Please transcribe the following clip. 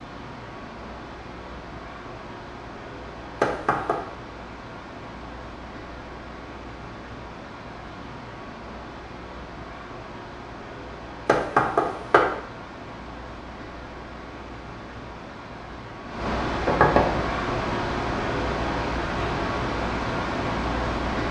(no speech)